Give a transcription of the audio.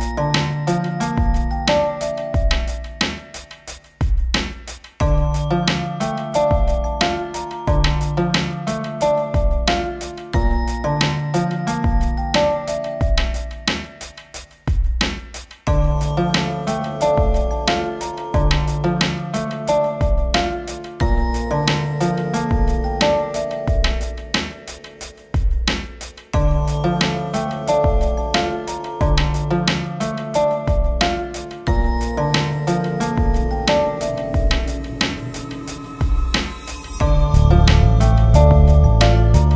(no speech)